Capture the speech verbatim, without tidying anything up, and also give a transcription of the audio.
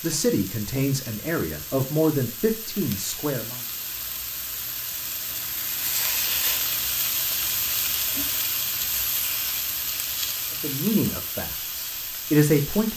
The city contains an area of more than fifteen square miles. The meaning of facts. It is a point